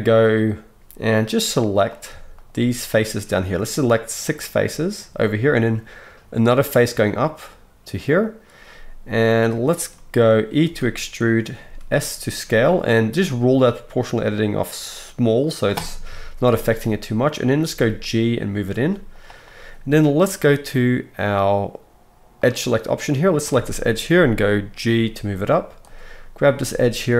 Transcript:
Go and just select these faces down here. Let's select 6 faces over here, and then another face going up to here. And let's go E to extrude, S to scale, and just rule that proportional editing off small so it's not affecting it too much. And then let's go G and move it in. And then let's go to our edge select option here. Let's select this edge here and go G to move it up. Grab this edge here